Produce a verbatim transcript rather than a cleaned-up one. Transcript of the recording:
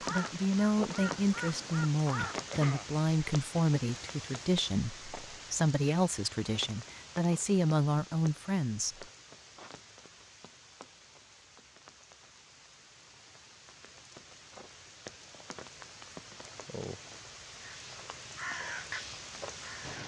But you know, they interest me more than the blind conformity to tradition, somebody else's tradition, that I see among our own friends. Oh.